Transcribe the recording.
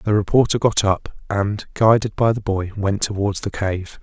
The reporter got up and, guided by the boy, went towards the cave.